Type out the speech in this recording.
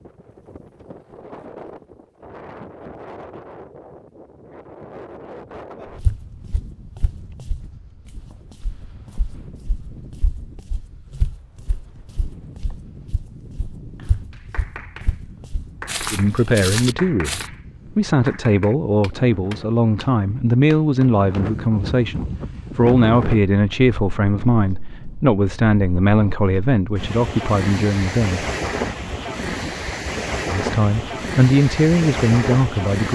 In preparing materials. We sat at table or tables a long time, and the meal was enlivened with conversation, for all now appeared in a cheerful frame of mind, notwithstanding the melancholy event which had occupied them during the day. At this time, and the interior was growing darker by degrees.